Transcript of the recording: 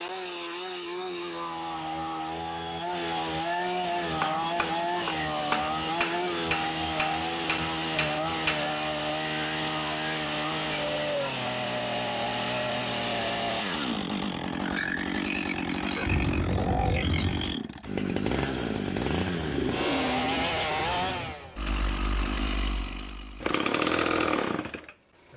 (no speech)